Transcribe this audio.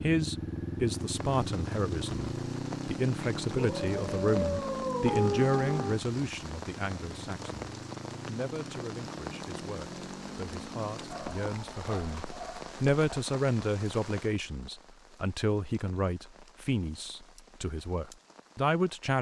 His is the Spartan heroism, the inflexibility of the Roman, the enduring resolution of the Anglo-Saxon, never to relinquish his work, though his heart yearns for home, never to surrender his obligations until he can write finis to his work. And I would challenge